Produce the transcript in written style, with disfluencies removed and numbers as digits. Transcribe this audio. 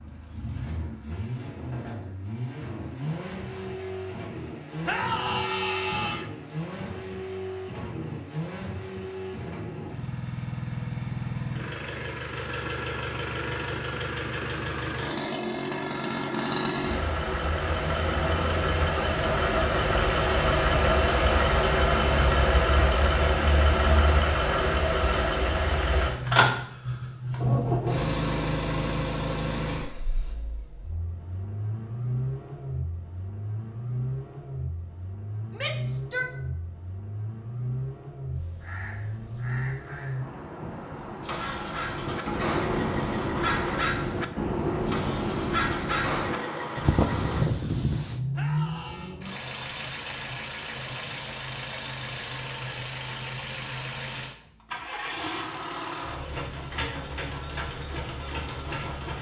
(no speech)